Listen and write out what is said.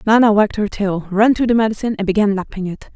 Nana wagged her tail, ran to the medicine and began lapping it.